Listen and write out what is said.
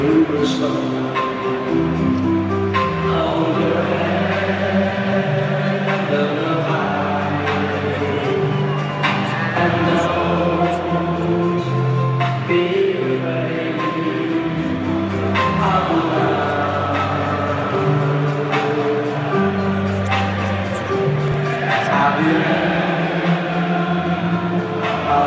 (no speech)